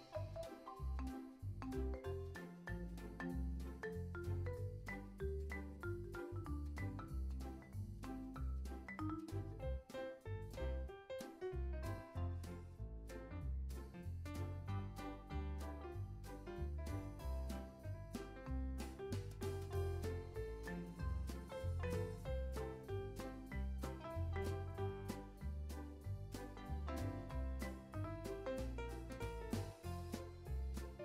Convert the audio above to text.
(no speech)